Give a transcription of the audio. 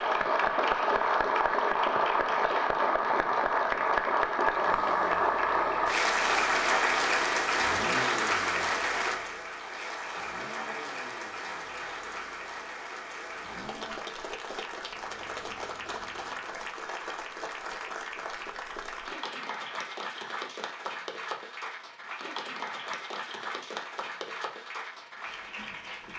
(no speech)